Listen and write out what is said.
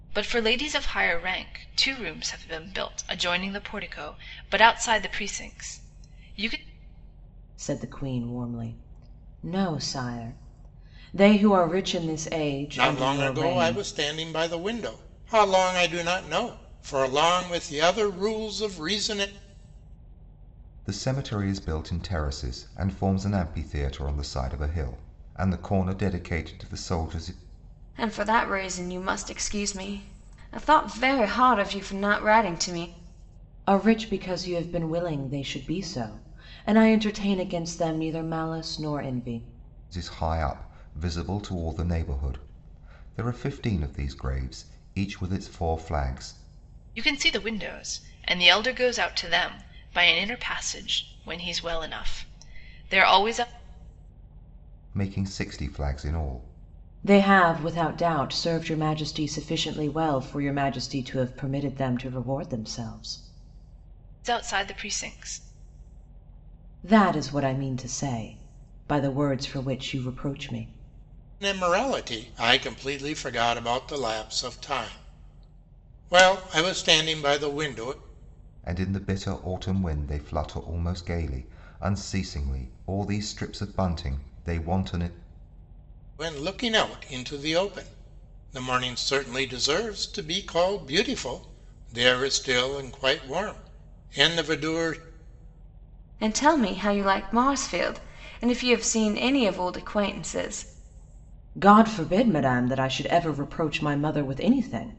But for ladies of higher rank 2 rooms have been built adjoining the portico, but outside the precincts. You could..." Said the Queen warmly, "No, sire. They who are rich in this age... Not long ago I was standing by the window. How long I do not know, for along with the other rules of reason it..." The cemetery is built in terraces and forms an amphitheatre on the side of a hill, and the corner dedicated to the soldiers... And for that reason you must excuse me. I thought very hard of you for not writing to me. Are rich because you have been willing they should be so, and I entertain against them neither malice nor envy. Is high up, visible to all the neighbourhood. There are 15 of these graves, each with its 4 flags. You can see the windows, and the elder goes out to them by an inner passage when he's well enough. They are always up, making 60 flags in all. They have, without doubt, served your Majesty sufficiently well for your Majesty to have permitted them to reward themselves. It's outside the precincts. That is what I mean to say, by the words for which you reproach me. In morality, I completely forgot about the lapse of time. Well, I was standing by the window. And in the bitter autumn wind they flutter almost gaily, unceasingly, all these strips of bunting, they wanton it. When looking out into the open, the morning certainly deserves to be called beautiful. The air is still and quite warm, and the verdure... And tell me how you like Marsfield, and if you have seen any of old acquaintances. God forbid, madame, that I should ever reproach my mother with anything.